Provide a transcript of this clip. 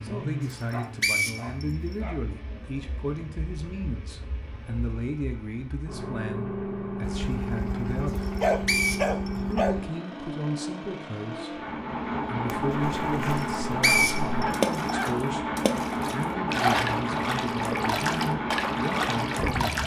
So they decided to buy the land individually, each according to his means, and the lady agreed to this plan as she had to the other. The king put on simple clothes, and before reaching the hunt set out his horse, and with his bodyguard behind him, went on to the hunt.